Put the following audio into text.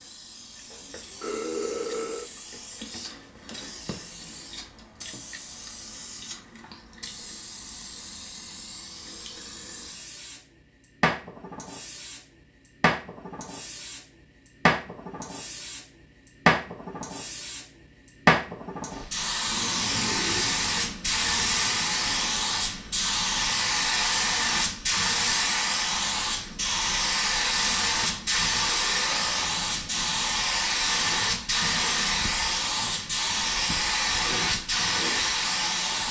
(no speech)